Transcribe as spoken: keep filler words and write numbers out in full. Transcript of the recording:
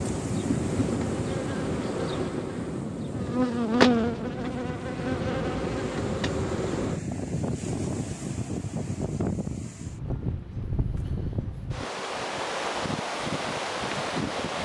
(no speech)